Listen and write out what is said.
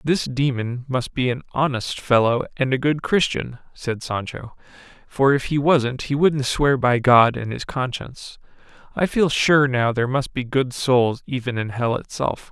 "This demon must be an honest fellow and a good Christian," said Sancho, "for if he wasn't, he wouldn't swear by God and his conscience. I feel sure now there must be good souls even in hell itself."